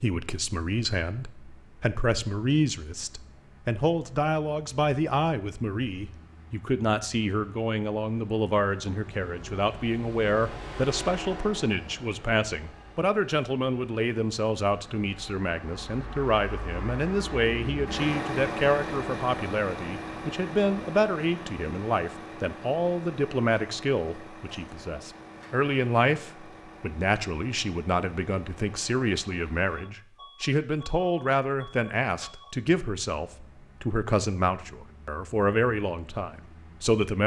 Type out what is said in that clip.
He would kiss Marie's hand, and press Marie's wrist, and hold dialogues by the eye with Marie. You could not see her going along the boulevards in her carriage without being aware that a special personage was passing. But other gentlemen would lay themselves out to meet Sir Magnus and to ride with him, and in this way he achieved that character for popularity which had been a better aid to him in life than all the diplomatic skill which he possessed. Early in life, when naturally she would not have begun to think seriously of marriage, she had been told rather than asked to give herself to her cousin Mountjoy for a very long time, so that the